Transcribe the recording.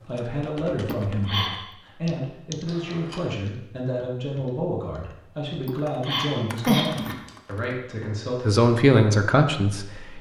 I have had a letter from him here, and if it is your pleasure, and that of General Beauregard, I shall be glad to join his command. The right to consult his own feelings or conscience